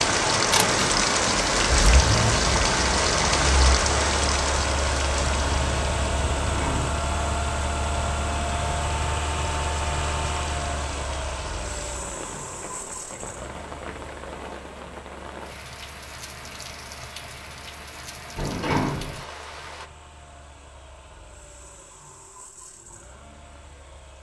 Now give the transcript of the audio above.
(no speech)